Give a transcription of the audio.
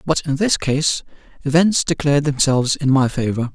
but in this case, events declared themselves in my favor.